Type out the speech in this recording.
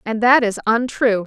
And that is untrue.